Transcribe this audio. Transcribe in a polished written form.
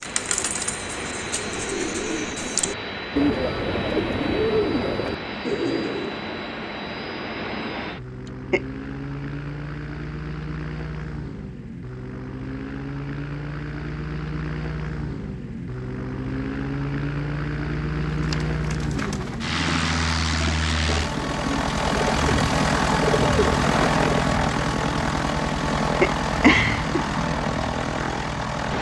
(no speech)